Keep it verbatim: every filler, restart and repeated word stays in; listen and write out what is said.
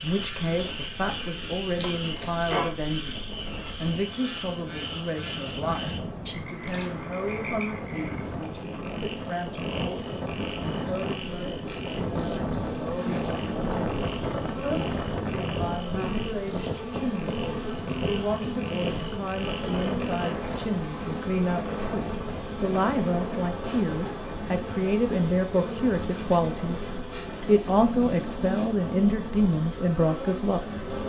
in which case the fat was already in the fire of the vengeance, and Victor's probable duration of life was dependent wholly upon the speed with which the conflict ran to a halt and Curly's motive to the lower reaches of the temple. However, the violence stimulated even Victor, who wanted the boy to climb up the inside chimneys and clean out the soup. Saliva, like tears, had creative and therefore curative qualities. It also expelled and injured demons and brought good luck.